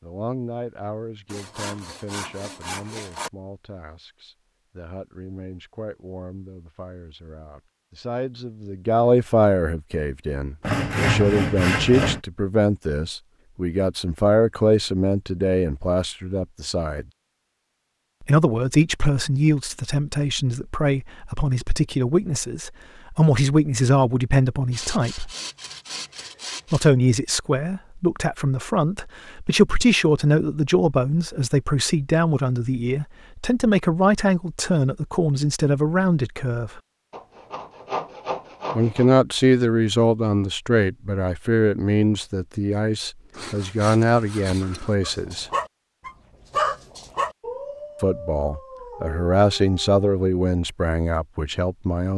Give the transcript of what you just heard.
The long night hours give time to finish up a number of small tasks. The hut remains quite warm, though the fires are out. The sides of the galley fire have caved in. I should have done cheeks to prevent this. We got some fire clay cement today and plastered up the sides. In other words, each person yields to the temptations that prey upon his particular weaknesses, and what his weaknesses are will depend upon his type. Not only is it square, looked at from the front, but you're pretty sure to note that the jawbones, as they proceed downward under the ear, tend to make a right-angled turn at the corners instead of a rounded curve. One cannot see the result on the straight, but I fear it means that the ice has gone out again in places. Football. A harassing southerly wind sprang up, which helped my own